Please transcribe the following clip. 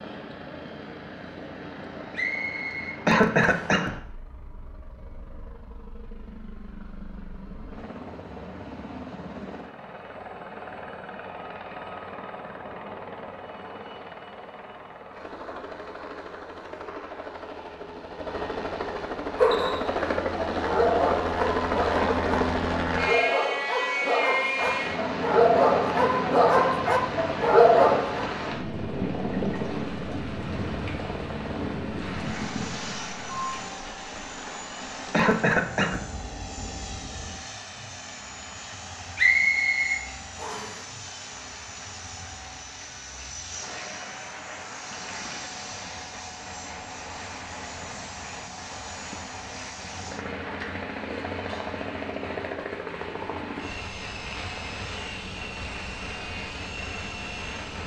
(no speech)